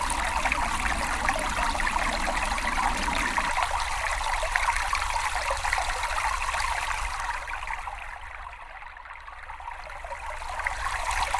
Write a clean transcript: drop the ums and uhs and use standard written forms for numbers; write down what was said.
(no speech)